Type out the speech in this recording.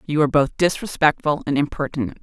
You are both disrespectful and impertinent.